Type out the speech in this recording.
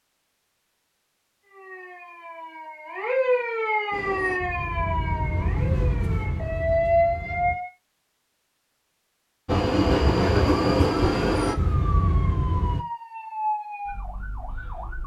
(no speech)